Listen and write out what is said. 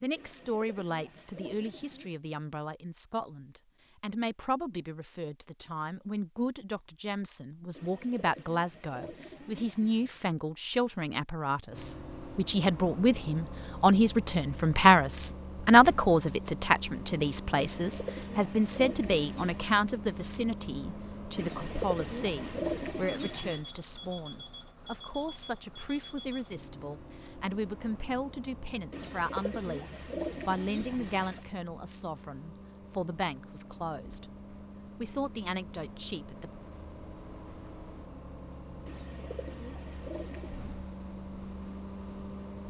The next story relates to the early history of the umbrella in Scotland, and may probably be referred to the time when good Dr. Jamson was walking about Glasgow with his new-fangled sheltering apparatus, which he had brought with him on his return from Paris. Another cause of its attachment to these places has been said to be on account of the vicinity to the polar seas, where it returns to spawn. Of course, such a proof was irresistible, and we were compelled to do penance for our unbelief by lending the gallant colonel a sovereign, for the bank was closed. We thought the anecdote cheap at the